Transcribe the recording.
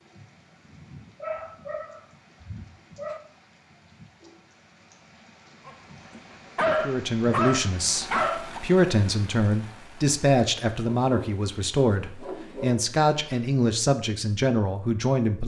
Puritan revolutionists. Puritans, in turn, dispatched after the monarchy was restored, and Scotch and English subjects in general who joined in